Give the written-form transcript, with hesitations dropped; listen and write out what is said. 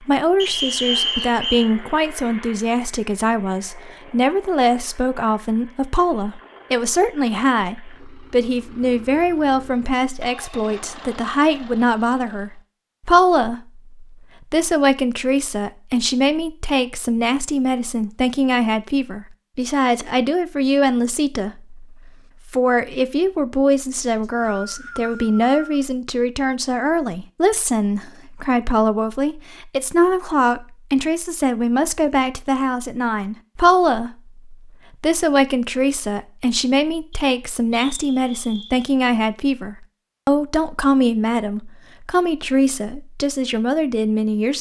My older sisters, without being quite so enthusiastic as I was, nevertheless spoke often of Paula. It was certainly high, but he knew very well from past exploits that the height would not bother her. Paula! This awakened Teresa, and she made me take some nasty medicine thinking I had fever. Besides, I do it for you and Lisita. For if you were boys instead of girls, there would be no reason to return so early. Listen, cried Paula woefully. It's 9 o'clock, and Teresa said we must go back to the house at 9. Paula! This awakened Teresa, and she made me take some nasty medicine thinking I had fever. Oh, don't call me madam. Call me Teresa, just as your mother did many years ago.